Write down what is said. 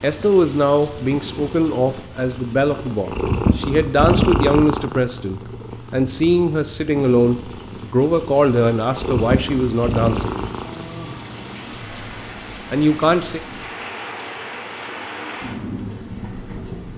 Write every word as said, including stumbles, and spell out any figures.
Esther was now being spoken of as the belle of the ball. She had danced with young Mister Preston, and seeing her sitting alone, Grover called her and asked her why she was not dancing. And you can't say...